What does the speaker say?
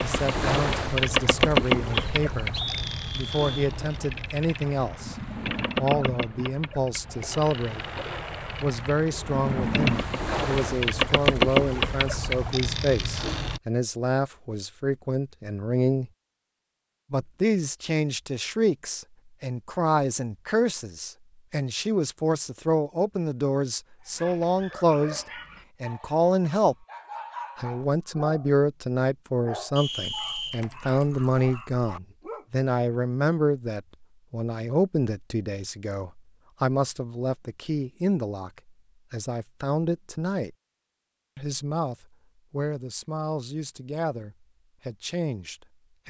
sat down to put his discovery in his papers before he attempted anything else, although the impulse to celebrate was very strong within him. There was a strong glow in Francis Oakley's face, and his laugh was frequent and ringing, but these changed to shrieks and cries and curses, and she was forced to throw open the doors so long closed and call in help. I went to my bureau tonight for something and found the money gone. Then I remembered that when I opened it 2 days ago, I must have left the key in the lock, as I found it tonight. His mouth, where the smiles used to gather, had changed,